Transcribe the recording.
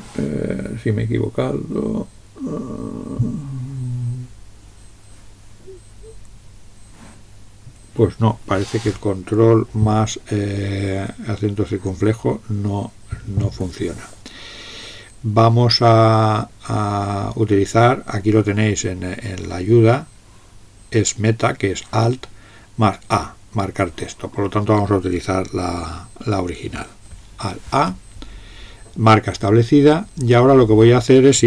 si me he equivocado. Pues no, parece que el control más acento circunflejo no funciona. Vamos a utilizar, aquí lo tenéis en la ayuda, es meta, que es alt más A, marcar texto. Por lo tanto vamos a utilizar la original. Al A, marca establecida, y ahora lo que voy a hacer es